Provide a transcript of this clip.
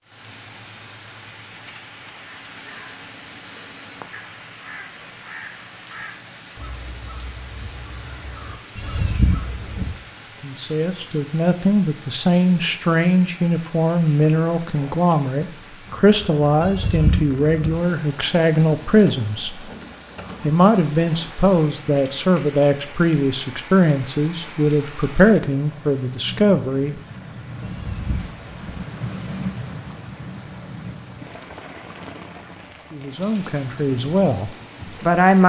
Consists of nothing but the same strange uniform mineral conglomerate crystallized into regular hexagonal prisms. It might have been supposed that Servadac's previous experiences would have prepared him for the discovery of his own country as well. But I might